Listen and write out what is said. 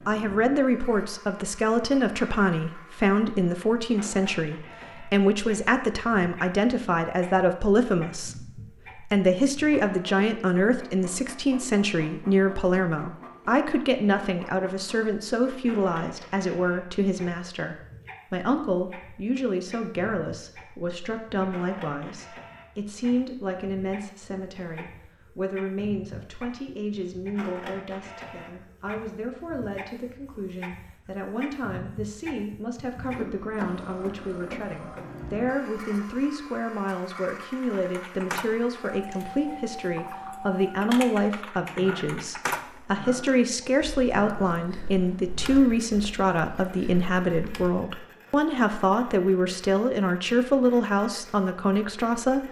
I have read the reports of the skeleton of Trapani, found in the 14th century, and which was at the time identified as that of Polyphemus, and the history of the giant unearthed in the 16th century near Palermo. I could get nothing out of a servant so feudalized, as it were, to his master. My uncle, usually so garrulous, was struck dumb likewise. It seemed like an immense cemetery, where the remains of 20 ages mingled their dust together. I was therefore led to the conclusion that at one time the sea must have covered the ground on which we were treading. There, within 3 square miles, were accumulated the materials for a complete history of the animal life of ages, a history scarcely outlined in the 2 recent strata of the inhabited world. One have thought that we were still in our cheerful little house on the Königstrasse,